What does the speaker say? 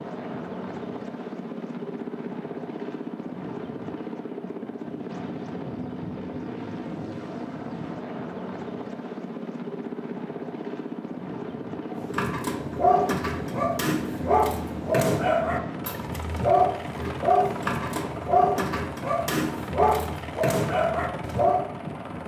(no speech)